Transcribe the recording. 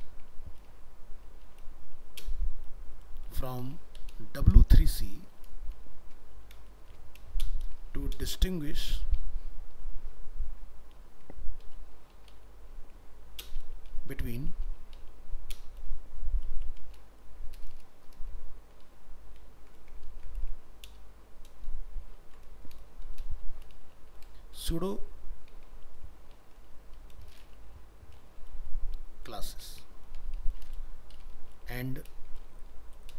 from W3C to distinguish between pseudo classes and